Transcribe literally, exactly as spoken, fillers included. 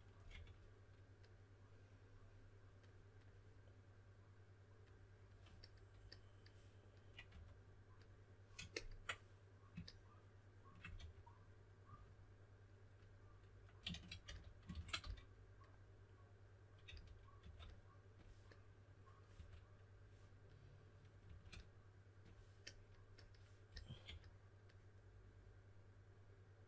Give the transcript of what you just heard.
(no speech)